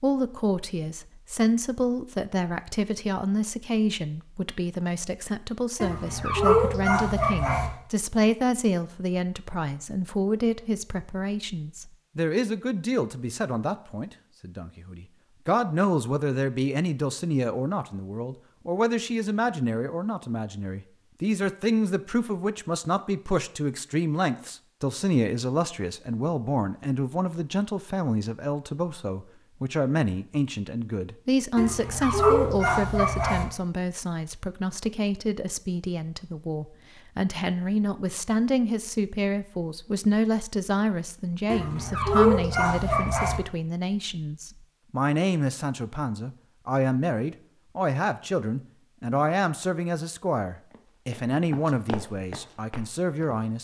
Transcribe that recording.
all the courtiers, sensible that their activity on this occasion would be the most acceptable service which they could render the king, displayed their zeal for the enterprise and forwarded his preparations. "There is a good deal to be said on that point," said Don Quixote. "God knows whether there be any Dulcinea or not in the world, or whether she is imaginary or not imaginary. These are things the proof of which must not be pushed to extreme lengths. Dulcinea is illustrious and well-born, and of one of the gentle families of El Toboso, which are many, ancient and good." These unsuccessful or frivolous attempts on both sides prognosticated a speedy end to the war, and Henry, notwithstanding his superior force, was no less desirous than James of terminating the differences between the nations. "My name is Sancho Panza. I am married, I have children, and I am serving as a squire. If in any one of these ways I can serve your highness,